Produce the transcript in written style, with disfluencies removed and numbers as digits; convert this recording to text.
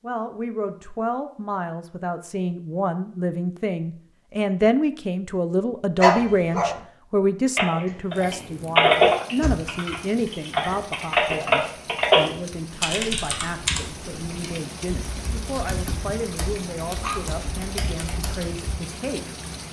Well, we rode 12 miles without seeing one living thing, and then we came to a little adobe ranch where we dismounted to rest a while. None of us knew anything about the hot dogs, and it was entirely by accident that we engaged in it. Before I was quite in the room, they all stood up and began to praise the cake.